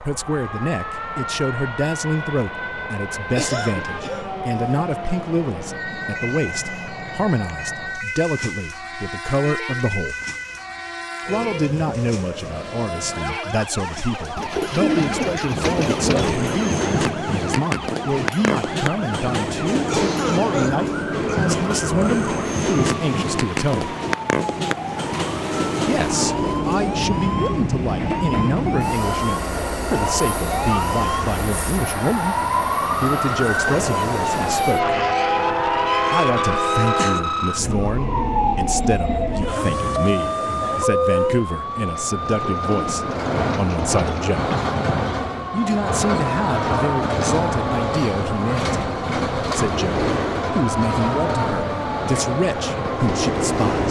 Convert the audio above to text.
Put square at the neck, it showed her dazzling throat at its best advantage, and a knot of pink lilies at the waist harmonized delicately with the color of the whole. Ronald did not know much about artists and that sort of people, but the expression formed itself in his mind. Will you not come and dine too, tomorrow night? Asked Mrs. Wyndham, who was anxious to atone. Yes, I should be willing to like any number of Englishmen, for the sake of being liked by one English woman. He looked at Joe expressively as he spoke. I ought to thank you, Miss Thorne, instead of you thanking me, said Vancouver in a seductive voice on one side of Joe. You do not seem to have a very exalted idea of humanity, said Joe, who was making love to her, this wretch whom she despised.